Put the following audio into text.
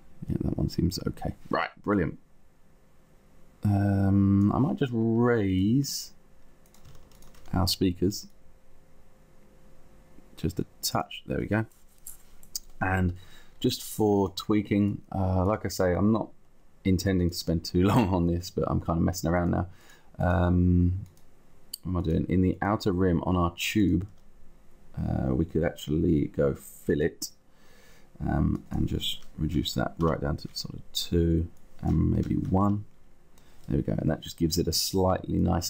Yeah, that one seems okay. Right, brilliant. I might just raise our speakers just a touch. There we go. And just for tweaking, like I say, I'm not intending to spend too long on this, but I'm kind of messing around now. What am I doing? In the outer rim on our tube, we could actually go fillet and just reduce that right down to sort of 2 and maybe 1. There we go, and that just gives it a slightly nicer